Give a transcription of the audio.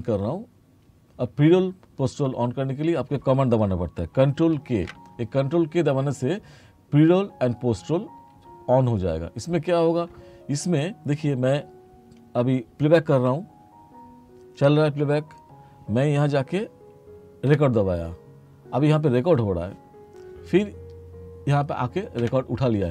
कर रहा हूँ। अब प्रीरोल पोस्टरोल ऑन करने के लिए आपको कमांड दबाना पड़ता है कंट्रोल के। एक कंट्रोल के दबाने से प्रीरोल एंड पोस्टरोल ऑन हो जाएगा। इसमें क्या होगा, इसमें देखिए मैं अभी प्लेबैक कर रहा हूँ, चल रहा है प्लेबैक, मैं यहाँ जाके रिकॉर्ड दबाया, अभी यहाँ पे रिकॉर्ड हो रहा है, फिर यहाँ पे आके रिकॉर्ड उठा लिया